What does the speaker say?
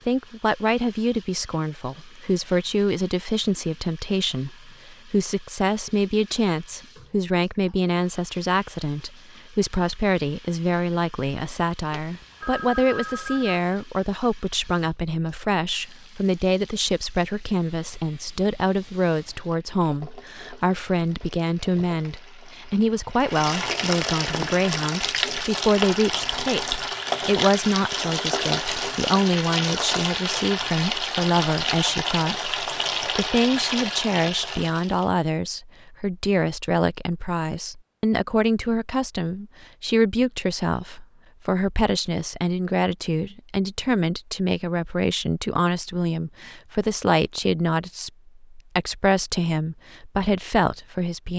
Think, what right have you to be scornful, whose virtue is a deficiency of temptation, whose success may be a chance, whose rank may be an ancestor's accident, whose prosperity is very likely a satire? But whether it was the sea air, or the hope which sprung up in him afresh, from the day that the ship spread her canvas and stood out of the roads towards home, our friend began to amend, and he was quite well, though gone to the Greyhound, before they reached the Cape. It was not George's gift, the only one which she had received from her lover, as she thought. The thing she had cherished beyond all others, her dearest relic and prize. And according to her custom, she rebuked herself for her pettishness and ingratitude, and determined to make a reparation to honest William for the slight she had not expressed to him, but had felt for his piano.